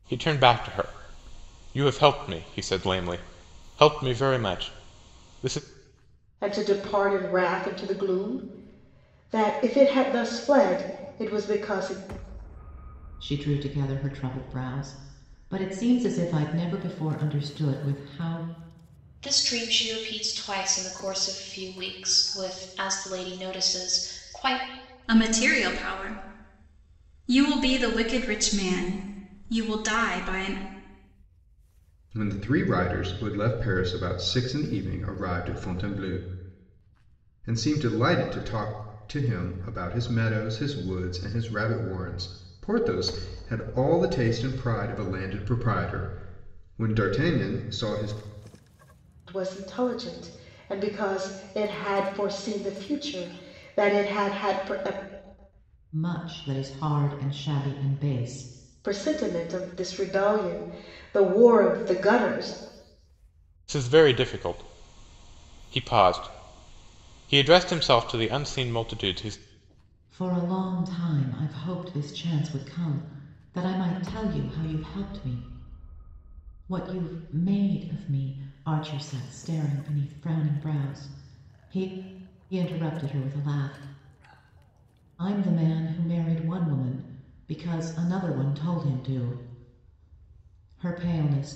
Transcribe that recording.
He turned back to her. "You have helped me," he said lamely. "Helped me very much. This is..." And to depart in wrath into the gloom? That if it had thus fled, it was because it... She drew together her troubled brows. "But it seems as if I'd never before understood with how..." This dream she repeats twice in the course of a few weeks, with, as the lady notices, quite a material power. You will be the wicked rich man. You will die by an... When the 3 riders who had left Paris about 6 in the evening arrived at Fontainebleau, and seemed delighted to talk to him about his meadows, his woods, and his rabbit warrens, Porthos had all the taste and pride of a landed proprietor. When D'Artagnan saw his... was intelligent, and because it had foreseen the future, that it had much that is hard and shabby and base. Presentiment of this rebellion, the war of the gutters. This is very difficult. He paused. He addressed himself to the unseen multitudes who... For a long time I've hoped this chance would come, that I might tell you how you've helped me. What you've made of me. Archer sat staring beneath frowning brows. He interrupted her with a laugh. I'm the man who married one woman because another one told him to. Her paleness